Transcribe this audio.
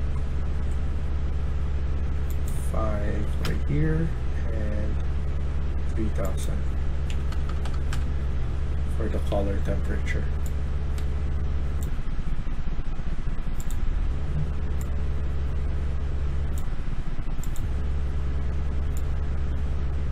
5 right here, and 3000 for the color temperature.